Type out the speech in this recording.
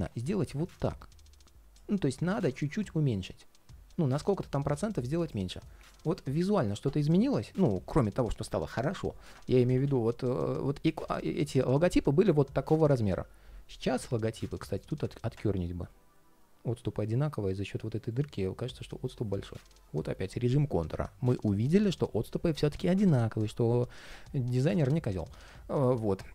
сделать вот так. Ну, то есть надо чуть-чуть уменьшить. Ну, на сколько-то там процентов сделать меньше. Вот визуально что-то изменилось, ну, кроме того, что стало хорошо. Я имею в виду, вот эти логотипы были вот такого размера. Сейчас логотипы, кстати, тут откернить бы. Отступ одинаковый, за счет вот этой дырки кажется, что отступ большой. Вот опять режим контура. Мы увидели, что отступы все-таки одинаковые, что дизайнер не козел. Вот.